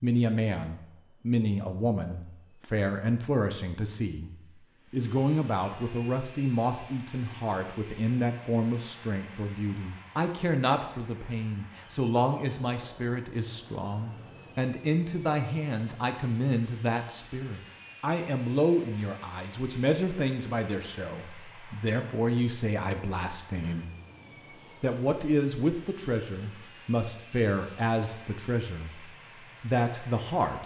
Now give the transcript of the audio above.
Many a man, many a woman, fair and flourishing to see, is going about with a rusty, moth-eaten heart within that form of strength or beauty. I care not for the pain, so long as my spirit is strong, and into thy hands I commend that spirit. I am low in your eyes, which measure things by their show. Therefore you say I blaspheme. That what is with the treasure must fare as the treasure. That the heart